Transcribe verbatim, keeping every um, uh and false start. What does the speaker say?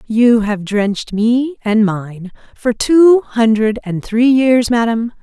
You have drenched me and mine for two hundred and three years, madam,